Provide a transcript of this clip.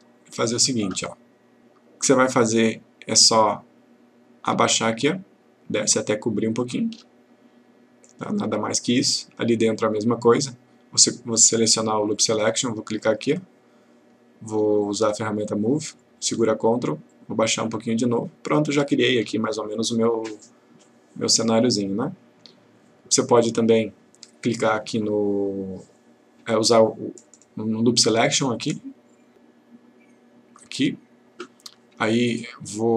fazer o seguinte, ó. O que você vai fazer é só abaixar aqui, ó, desce até cobrir um pouquinho, tá? Nada mais que isso. Ali dentro a mesma coisa. Vou selecionar o Loop Selection, vou clicar aqui, ó. Vou usar a ferramenta Move, segura Ctrl, vou baixar um pouquinho de novo. Pronto, já criei aqui mais ou menos o meu cenáriozinho, né? Você pode também clicar aqui usar no Loop Selection aqui. Aí vou